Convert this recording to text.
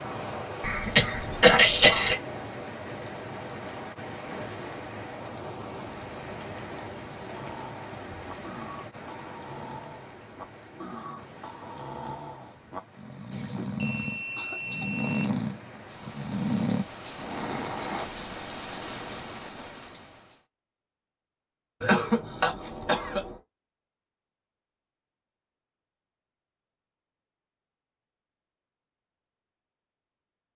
(no speech)